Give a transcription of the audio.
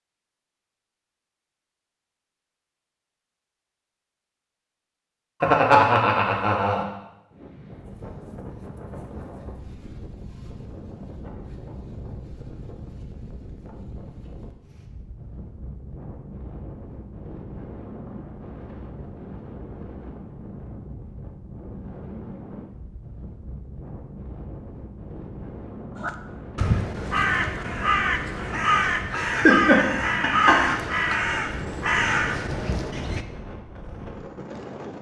(no speech)